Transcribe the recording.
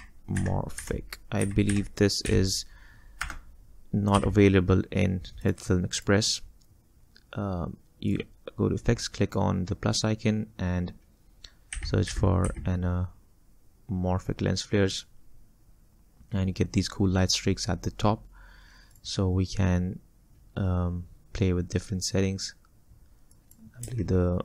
Morphic. I believe this is not available in HitFilm Express. You go to effects, click on the plus icon and search for anamorphic lens flares, and you get these cool light streaks at the top. So we can play with different settings. I believe the